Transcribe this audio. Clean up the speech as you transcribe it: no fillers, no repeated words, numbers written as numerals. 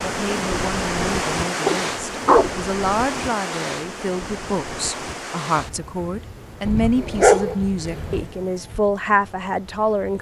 What made her wonder more than the rest was a large library filled with books, a harpsichord, and many pieces of music. And his full half a had taller and